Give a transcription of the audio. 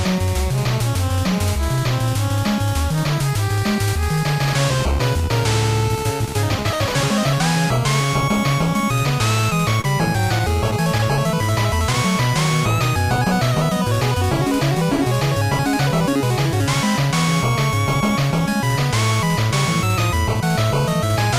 (no speech)